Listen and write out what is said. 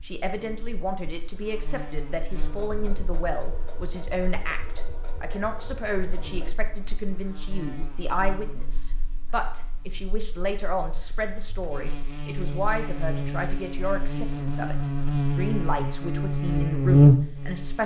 She evidently wanted it to be accepted that his falling into the well was his own act. I cannot suppose that she expected to convince you, the eye-witness. But if she wished later on to spread the story, it was wise of her to try to get your acceptance of it. Green lights which were seen in the room, and especially